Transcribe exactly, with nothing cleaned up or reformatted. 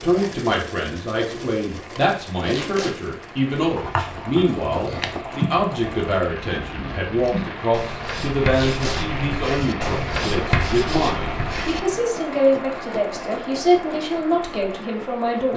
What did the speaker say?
Turning to my friends, I explained, "That's my interpreter, Ivanovich." Meanwhile, the object of our attention had walked across to the van to see his own place with mine. "If persist in going back to Dexter, you certainly shall not go to him from my door."